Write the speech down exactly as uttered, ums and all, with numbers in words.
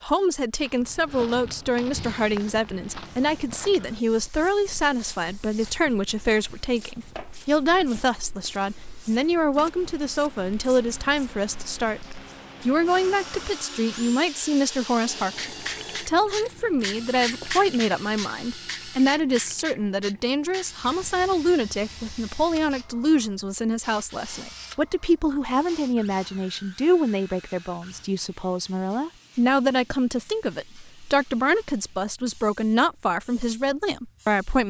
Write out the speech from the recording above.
Holmes had taken several notes during Mister Harding's evidence, and I could see that he was thoroughly satisfied by the turn which affairs were taking. "You'll dine with us, Lestrade, and then you are welcome to the sofa until it is time for us to start. If you are going back to Pitt Street, you might see Mister Horace Harker. Tell him from me that I have quite made up my mind, and that it is certain that a dangerous, homicidal lunatic with Napoleonic delusions was in his house last night." "What do people who haven't any imagination do when they break their bones, do you suppose, Marilla?" "Now that I come to think of it, Doctor Barnicot's bust was broken not far from his red lamp, where I point